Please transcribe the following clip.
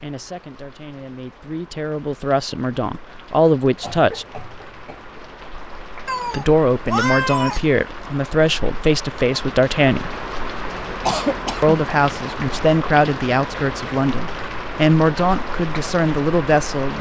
In a second, D'Artagnan made 3 terrible thrusts at Mordaunt, all of which touched. The door opened and Mordaunt appeared on the threshold, face to face with D'Artagnan. A world of houses which then crowded the outskirts of London, and Mordaunt could discern the little vessel